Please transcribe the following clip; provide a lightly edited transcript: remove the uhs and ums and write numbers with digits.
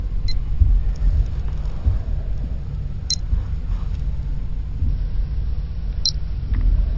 (no speech)